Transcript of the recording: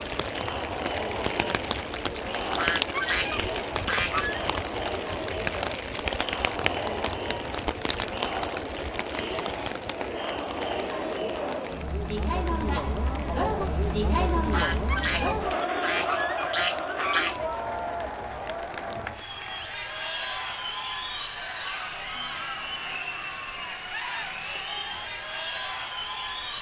(no speech)